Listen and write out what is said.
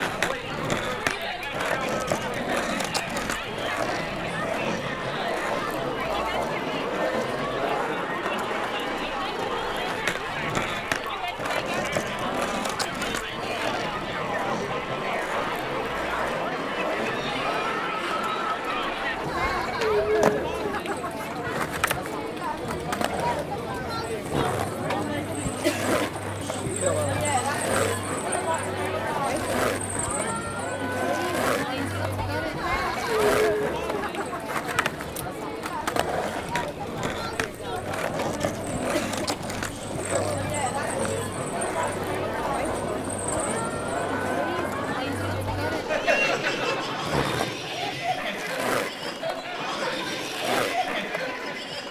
(no speech)